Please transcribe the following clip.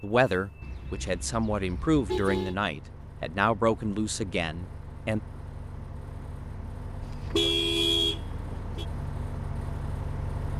The weather, which had somewhat improved during the night, had now broken loose again, and